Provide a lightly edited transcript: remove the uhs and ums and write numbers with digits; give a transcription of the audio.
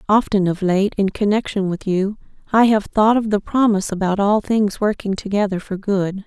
Often of late, in connection with you, I have thought of the promise about all things working together for good.